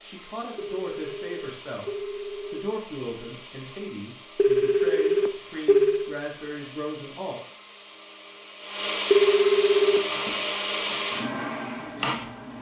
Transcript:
She caught at the door to save herself. The door flew open, and Katy, with the tray, cream, raspberries, rose, and all,